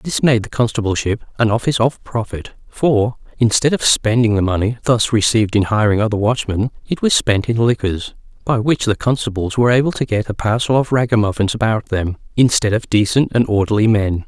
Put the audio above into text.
This made the constableship an office of profit, for, instead of spending the money thus received in hiring other watchmen, it was spent in liquors, by which the constables were able to get a parcel of ragamuffins about them, instead of decent and orderly men.